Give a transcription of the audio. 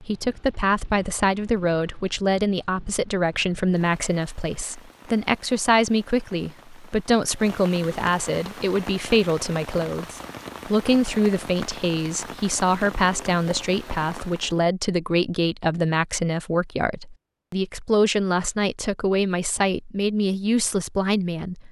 He took the path by the side of the road, which led in the opposite direction from the Maxineff place. Then exorcise me quickly, but don't sprinkle me with acid. It would be fatal to my clothes. Looking through the faint haze, he saw her pass down the straight path which led to the great gate of the Maxineff workyard. The explosion last night took away my sight, made me a useless blind man.